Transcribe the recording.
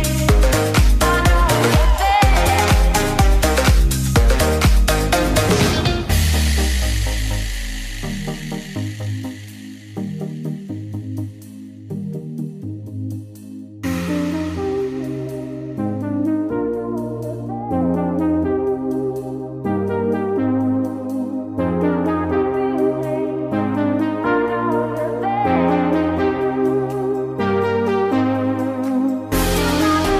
(no speech)